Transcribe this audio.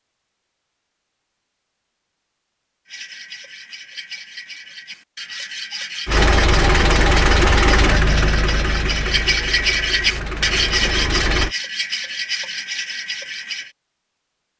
(no speech)